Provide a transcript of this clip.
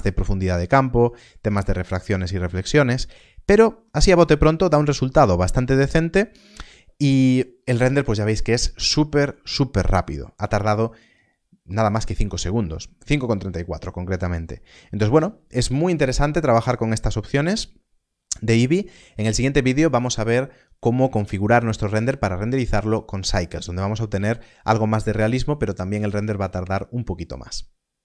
de profundidad de campo, temas de refracciones y reflexiones, pero así a bote pronto da un resultado bastante decente y el render pues ya veis que es súper rápido. Ha tardado nada más que 5 segundos, 5,34 concretamente. Entonces bueno, es muy interesante trabajar con estas opciones de Eevee. En el siguiente vídeo vamos a ver cómo configurar nuestro render para renderizarlo con Cycles, donde vamos a obtener algo más de realismo, pero también el render va a tardar un poquito más.